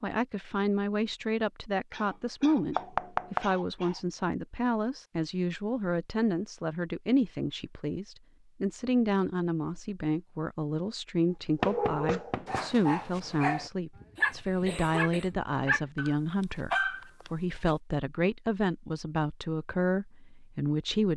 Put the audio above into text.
Why, I could find my way straight up to that cot this moment. If I was once inside the palace, as usual, her attendants let her do anything she pleased, and sitting down on a mossy bank where a little stream tinkled by, soon fell sound asleep. This fairly dilated the eyes of the young hunter, for he felt that a great event was about to occur, in which he would